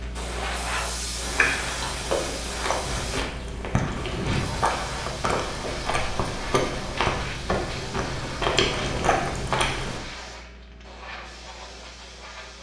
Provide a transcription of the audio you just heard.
(no speech)